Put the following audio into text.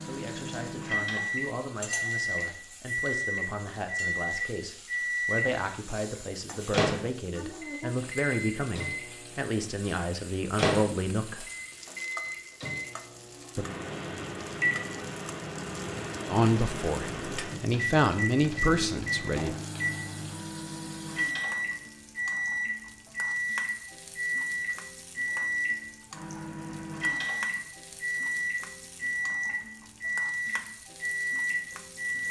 So he exercised a charm that drew all the mice from the cellar, and placed them upon the hats in a glass case, where they occupied the places the birds had vacated, and looked very becoming, at least in the eyes of the unworldly Nook. On before him, and he found many persons ready.